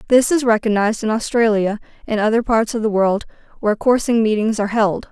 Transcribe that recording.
This is recognized in Australia and other parts of the world where coursing meetings are held.